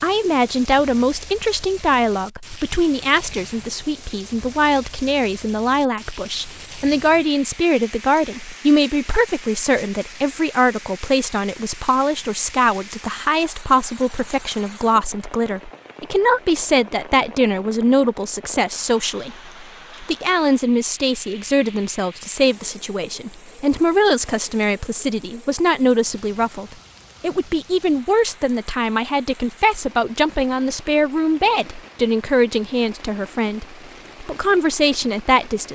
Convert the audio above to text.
I imagined out a most interesting dialogue between the asters and the sweet peas and the wild canaries in the lilac bush and the guardian spirit of the garden. You may be perfectly certain that every article placed on it was polished or scoured to the highest possible perfection of gloss and glitter. It cannot be said that that dinner was a notable success socially. The Allens and Miss Stacy exerted themselves to save the situation, and Marilla's customary placidity was not noticeably ruffled. It would be even worse than the time I had to confess about jumping on the spare room bed, did encouraging hand to her friend. But conversation at that distance